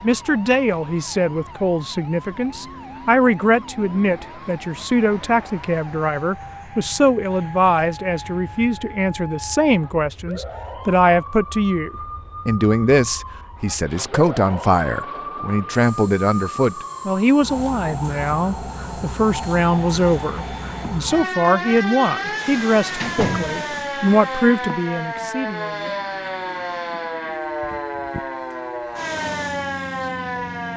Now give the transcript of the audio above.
"Mr. Dale," he said with cold significance, "I regret to admit that your pseudo-taxicab driver was so ill-advised as to refuse to answer the same questions that I have put to you." In doing this, he set his coat on fire when he trampled it underfoot. Well, he was alive now. The first round was over, and so far he had won. He dressed quickly in what proved to be an exceedingly...